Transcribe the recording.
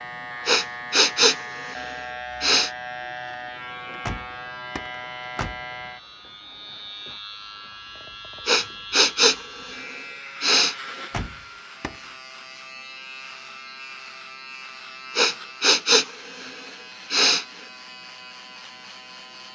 (no speech)